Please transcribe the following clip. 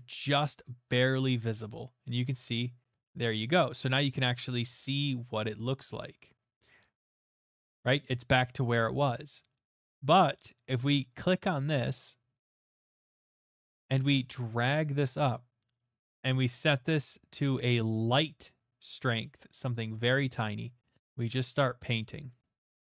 just barely visible. And you can see, there you go. So now you can actually see what it looks like, right? It's back to where it was. But if we click on this and we drag this up and we set this to a light strength, something very tiny, we just start painting.